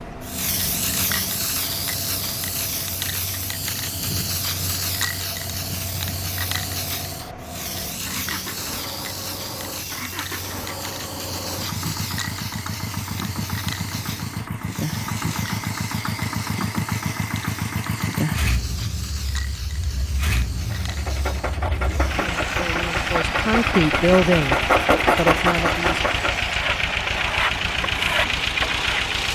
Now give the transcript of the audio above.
Concrete building, but it's not a